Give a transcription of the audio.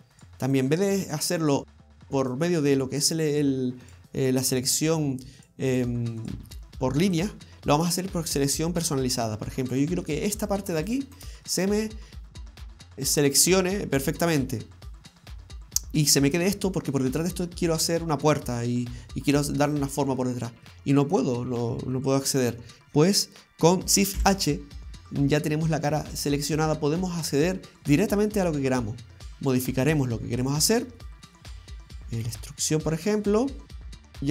También en vez de hacerlo por medio de lo que es la selección por línea, lo vamos a hacer por selección personalizada. Por ejemplo, yo quiero que esta parte de aquí se me seleccione perfectamente y se me quede esto, porque por detrás de esto quiero hacer una puerta y quiero darle una forma por detrás y no puedo acceder. Pues con Shift H ya tenemos la cara seleccionada, podemos acceder directamente a lo que queramos. Modificaremos lo que queremos hacer, la instrucción por ejemplo,